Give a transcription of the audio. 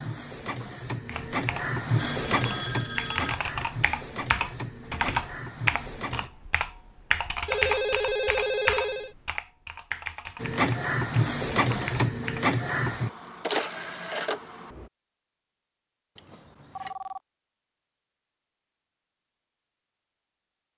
(no speech)